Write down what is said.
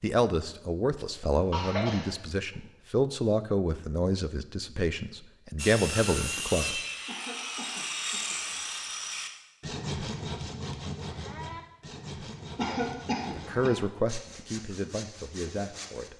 The eldest, a worthless fellow of a moody disposition, filled Sulaco with the noise of his dissipations, and gambled heavily at the club. The cur is requested to keep his advice till he is asked for it.